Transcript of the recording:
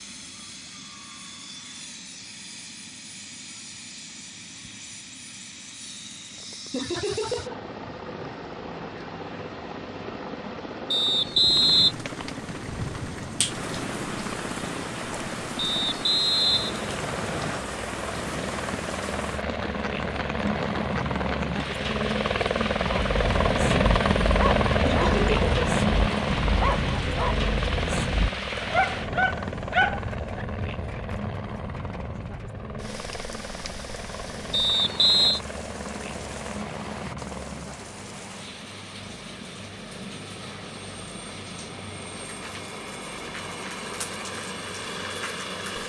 (no speech)